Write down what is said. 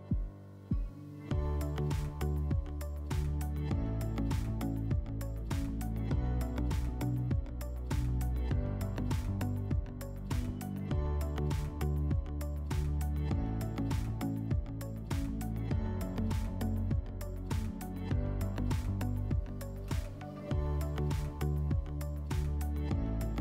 (no speech)